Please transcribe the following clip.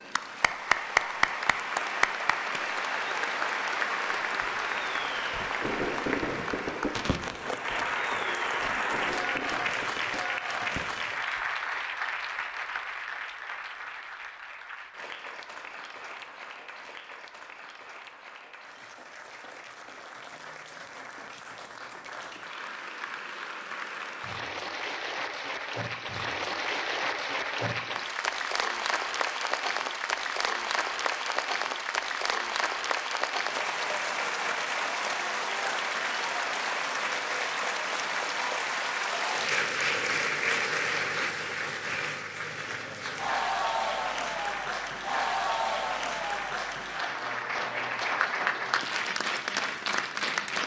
(no speech)